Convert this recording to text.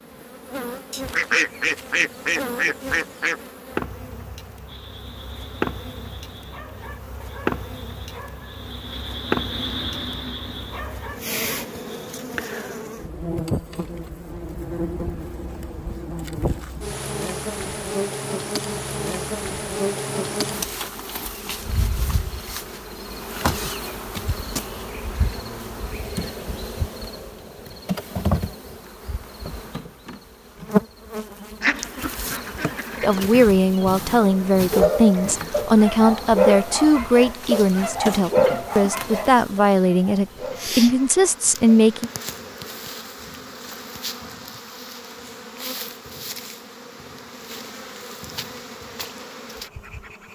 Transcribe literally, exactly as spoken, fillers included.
Of wearying while telling very good things, on account of their too great eagerness to tell them, without violating it. It consists in making